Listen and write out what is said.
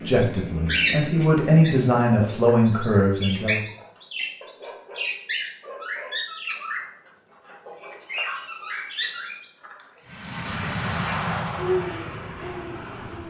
objectively, as he would any design of flowing curves and delicate.